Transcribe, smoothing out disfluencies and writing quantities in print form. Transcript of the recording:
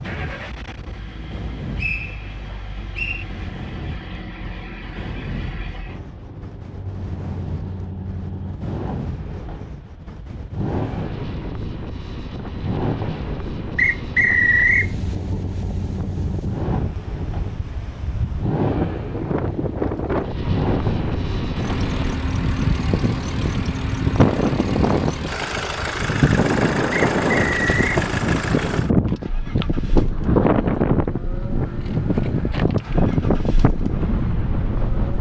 (no speech)